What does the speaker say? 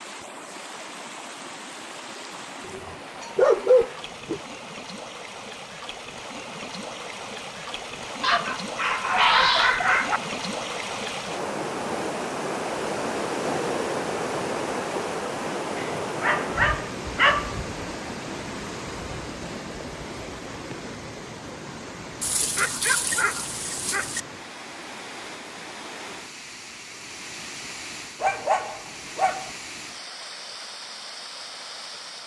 (no speech)